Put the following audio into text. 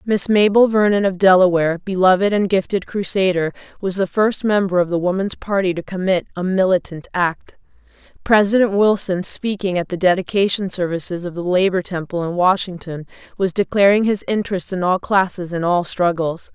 Miss Mabel Vernon of Delaware, beloved and gifted crusader, was the first member of the Woman's Party to commit a militant act. President Wilson, speaking at the dedication services of the Labor Temple in Washington, was declaring his interest in all classes and all struggles.